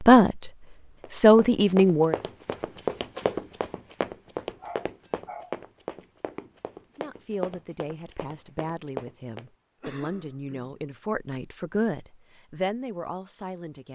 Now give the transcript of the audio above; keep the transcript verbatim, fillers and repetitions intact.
But so the evening wore. Not feel that the day had passed badly with him. In London, you know, in a fortnight for good. Then they were all silent again.